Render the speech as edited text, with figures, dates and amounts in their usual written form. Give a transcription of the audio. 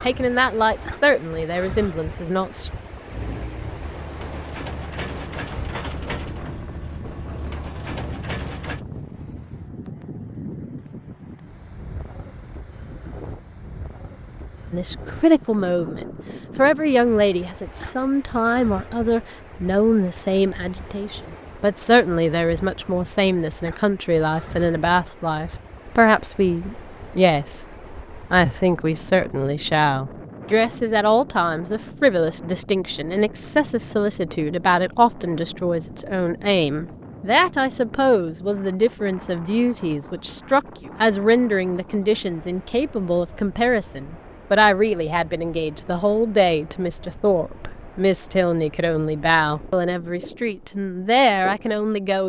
Taken in that light, certainly their resemblance is not in this critical moment, for every young lady has at some time or other known the same agitation. But certainly there is much more sameness in a country life than in a Bath life. Perhaps yes, I think we certainly shall. Dress is at all times a frivolous distinction, and excessive solicitude about it often destroys its own aim. That, I suppose, was the difference of duties which struck you as rendering the conditions incapable of comparison. But I really had been engaged the whole day to Mr. Thorpe. Miss Tilney could only bow in every street, and there I can only go